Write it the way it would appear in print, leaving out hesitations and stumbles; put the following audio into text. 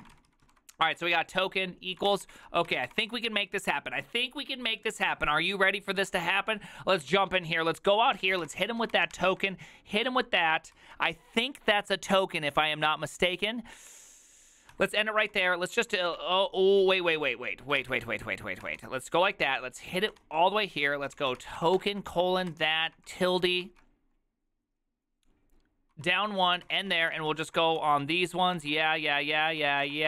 All right, so we got token equals. Okay, I think we can make this happen. Are you ready for this to happen? Let's jump in here. Let's go out here. Let's hit him with that token. Hit him with that. I think that's a token, if I am not mistaken. Let's end it right there. Let's just, wait. Let's go like that. Let's hit it all the way here. Let's go token, colon, that, tilde. Down one, end there, and we'll just go on these ones. Yeah.